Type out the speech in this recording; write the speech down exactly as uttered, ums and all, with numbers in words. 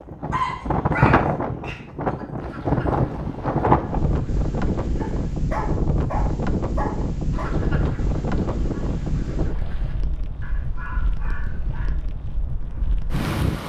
(no speech)